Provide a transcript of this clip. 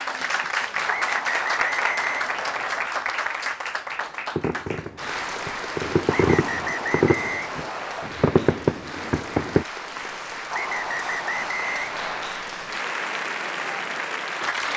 (no speech)